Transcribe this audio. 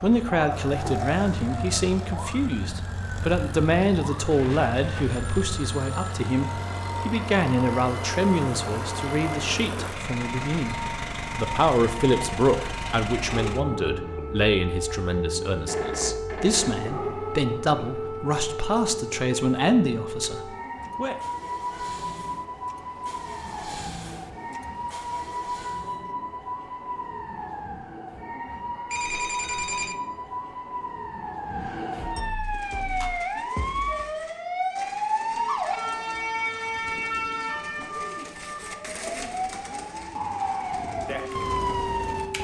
When the crowd collected round him, he seemed confused, but at the demand of the tall lad who had pushed his way up to him, he began in a rather tremulous voice to read the sheet from the beginning. The power of Philip's brook, at which men wandered, lay in his tremendous earnestness. This man, bent double, rushed past the tradesman and the officer. Where?